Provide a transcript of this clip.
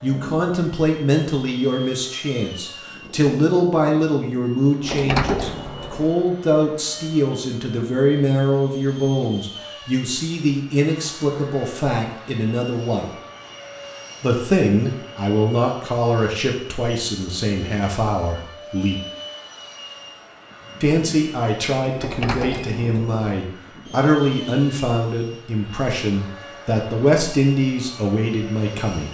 You contemplate mentally your mischance, till little by little your mood changes. Cold doubt steals into the very marrow of your bones. You see the inexplicable fact in another light. The thing, I will not call her a ship twice in the same half hour, leaped. Fancy I tried to convey to him my utterly unfounded impression that the West Indies awaited my coming.